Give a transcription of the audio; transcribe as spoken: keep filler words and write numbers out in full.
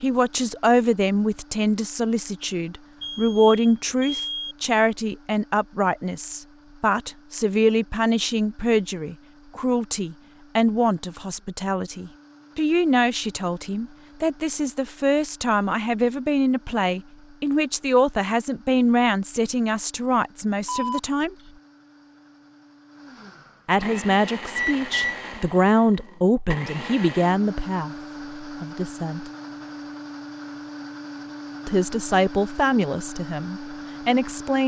He watches over them with tender solicitude, rewarding truth, charity, and uprightness, but severely punishing perjury, cruelty, and want of hospitality. "Do you know," she told him, "that this is the first time I have ever been in a play in which the author hasn't been round setting us to rights most of the time?" At his magic speech, the ground opened and he began the path of descent. His disciple Famulus to him, and explained